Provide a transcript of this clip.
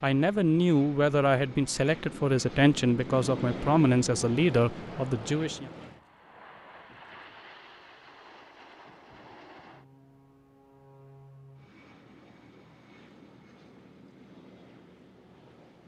I never knew whether I had been selected for his attention because of my prominence as a leader of the Jewish.